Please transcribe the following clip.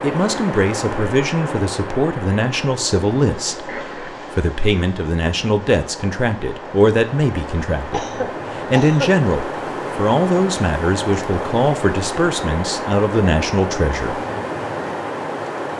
It must embrace a provision for the support of the National Civil List, for the payment of the national debts contracted or that may be contracted, and in general, for all those matters which will call for disbursements out of the national treasure.